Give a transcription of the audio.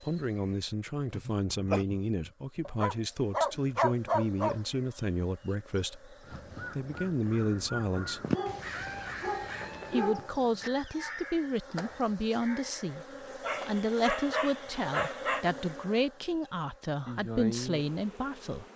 Pondering on this and trying to find some meaning in it occupied his thoughts till he joined Mimi and Sir Nathaniel at breakfast. They began the meal in silence. He would cause letters to be written from beyond the sea, and the letters would tell that the great King Arthur had been slain in battle.